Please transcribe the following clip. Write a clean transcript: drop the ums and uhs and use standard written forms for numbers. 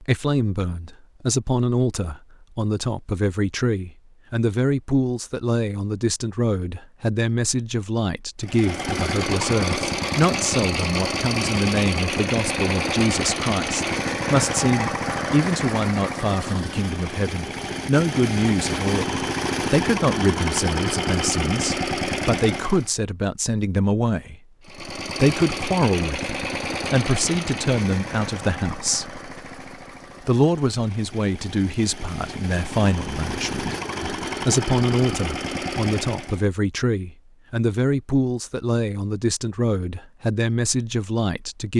A flame burned, as upon an altar, on the top of every tree, and the very pools that lay on the distant road had their message of light to give to the hopeless earth. Not seldom what comes in the name of the gospel of Jesus Christ must seem, even to one not far from the kingdom of heaven, no good news at all. They could not rid themselves of their sins, but they could set about sending them away. They could quarrel with them and proceed to turn them out of the house. The Lord was on his way to do his part in their final banishment. As upon an altar, on the top of every tree, and the very pools that lay on the distant road had their message of light to give.